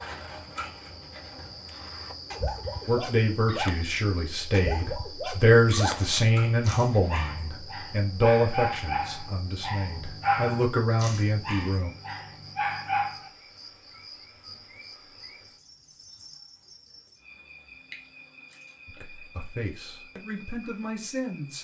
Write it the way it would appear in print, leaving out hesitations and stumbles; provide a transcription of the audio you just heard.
Workday virtues surely stayed, theirs is the sane and humble mind, and dull affections undismayed. I look around the empty room. A face. I repent of my sins.